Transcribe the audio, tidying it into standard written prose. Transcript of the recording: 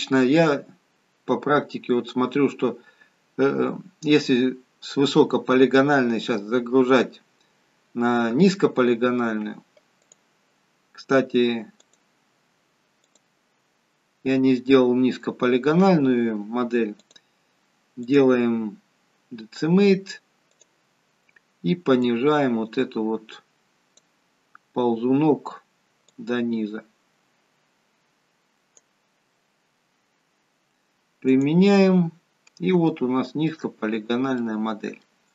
Я по практике вот смотрю, что если с высокополигональной сейчас загружать на низкополигональную, кстати, я не сделал низкополигональную модель, делаем Decimate и понижаем вот эту вот ползунок до низа. Применяем, и вот у нас низкополигональная модель.